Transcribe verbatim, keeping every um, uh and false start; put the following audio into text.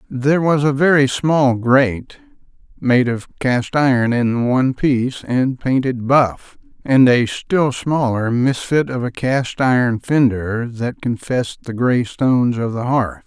There was a very small grate, made of cast iron in one piece and painted buff, and a still smaller misfit of a cast iron fender that confessed the gray stones of the hearth.